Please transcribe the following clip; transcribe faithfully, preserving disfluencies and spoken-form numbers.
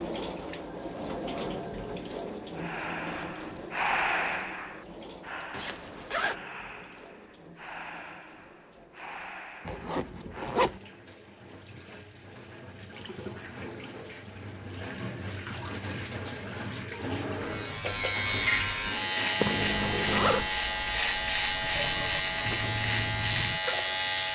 (no speech)